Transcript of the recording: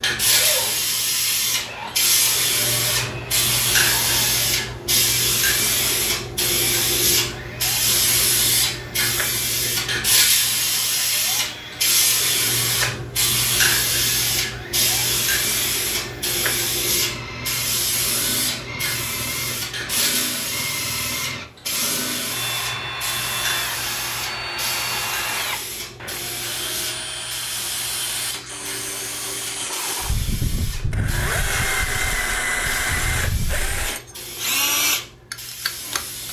(no speech)